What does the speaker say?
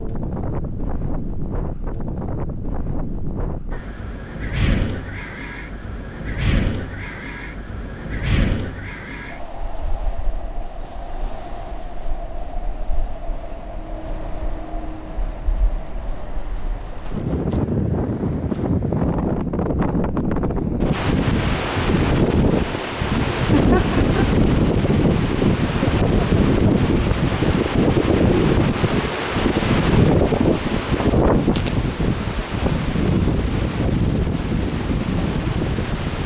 (no speech)